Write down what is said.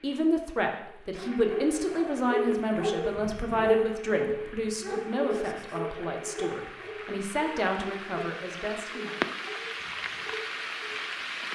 Even the threat that he would instantly resign his membership unless provided with drink produced no effect on a polite steward, and he sat down to recover as best he could.